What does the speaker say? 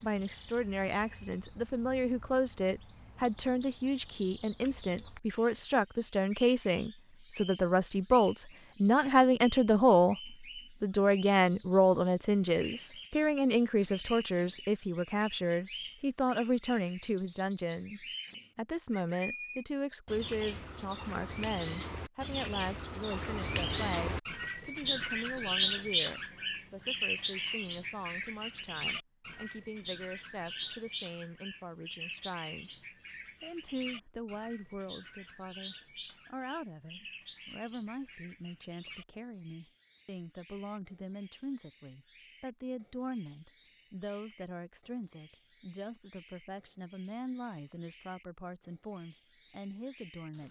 By an extraordinary accident, the familiar who closed it had turned the huge key an instant before it struck the stone casing, so that the rusty bolt not having entered the hole, the door again rolled on its hinges. Fearing an increase of tortures if he were captured, he thought of returning to his dungeon. At this moment, the two exclusive, chalk-marked men, having at last really finished their play, could be heard coming along in the rear, vociferously singing a song to march time, and keeping vigorous step to the same in far-reaching strides. Into the wide world, good father, or out of it, wherever my feet may chance to carry me, things that belong to them intrinsically, but the adornment, those that are extrinsic, just as the perfection of a man lies in his proper parts and forms, and his adornment